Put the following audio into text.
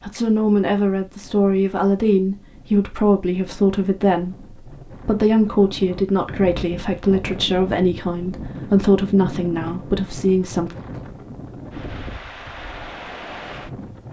Had Sir Norman ever read the story of Aladdin, he would probably have thought of it then. But the young courtier did not greatly affect literature of any kind, and thought of nothing now but of seeing something.